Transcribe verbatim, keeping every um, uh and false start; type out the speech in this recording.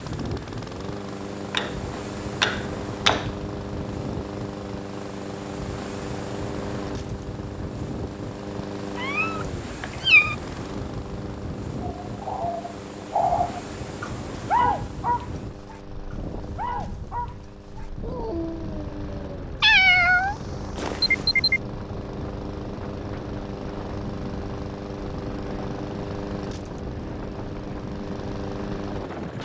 (no speech)